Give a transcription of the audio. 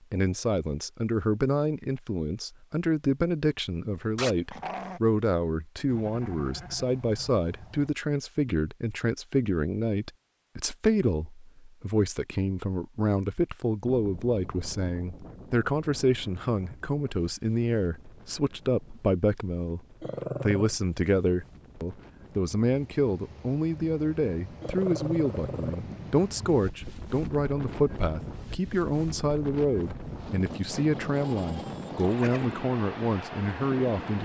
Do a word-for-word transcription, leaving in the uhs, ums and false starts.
and in silence, under her benign influence, under the benediction of her light, rode our two wanderers side by side through the transfigured and transfiguring night. "It's fatal!" a voice that came from round a fitful glow of light was saying. Their conversation hung comatose in the air, switched up by Bechamel. They listened together. "There was a man killed only the other day through his wheel buckling. Don't scorch, don't ride on the footpath, keep your own side of the road, and if you see a tram line, go round the corner at once and hurry off into